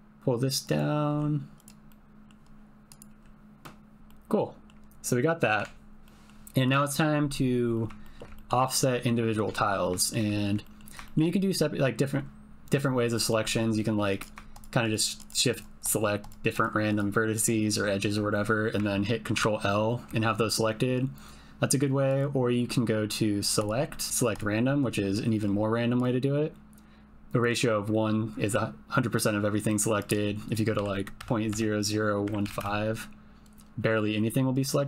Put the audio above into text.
Pull this down. Cool. So we got that. And now it's time to offset individual tiles. And I mean, you can do separate, like different ways of selections. You can like kind of just shift select different random vertices or edges or whatever, and then hit Control L and have those selected. That's a good way. Or you can go to select random, which is an even more random way to do it. The ratio of 1 is 100% of everything selected. If you go to like 0.0015, barely anything will be selected.